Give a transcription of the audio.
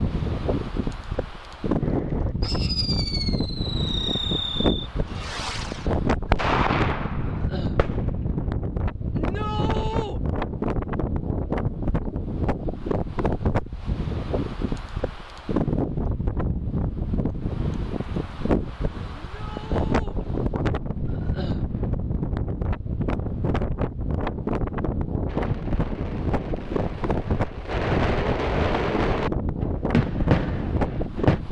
(no speech)